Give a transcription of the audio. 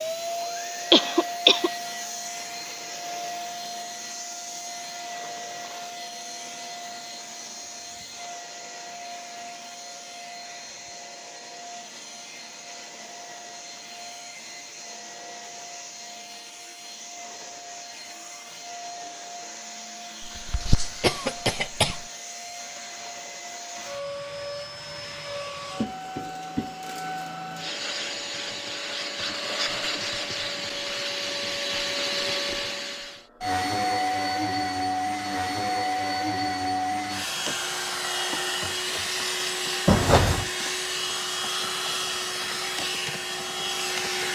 (no speech)